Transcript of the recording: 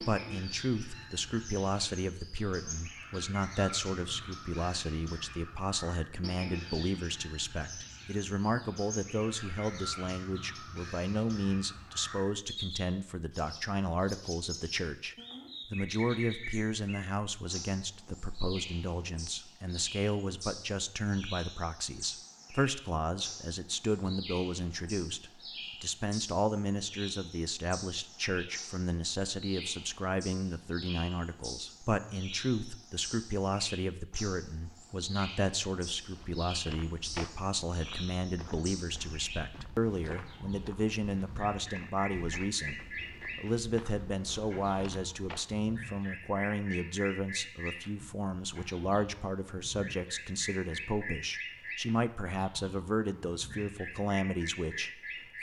But in truth, the scrupulosity of the Puritan was not that sort of scrupulosity which the apostle had commanded believers to respect. It is remarkable that those who held this language were by no means disposed to contend for the doctrinal articles of the church. The majority of peers in the House was against the proposed indulgence, and the scale was but just turned by the proxies. First clause, as it stood when the bill was introduced, dispensed all the ministers of the established church from the necessity of subscribing the 39 articles. But in truth, the scrupulosity of the Puritan was not that sort of scrupulosity which the apostle had commanded believers to respect. Earlier, when the division in the Protestant body was recent, Elizabeth had been so wise as to abstain from requiring the observance of a few forms which a large part of her subjects considered as popish. She might perhaps have averted those fearful calamities which,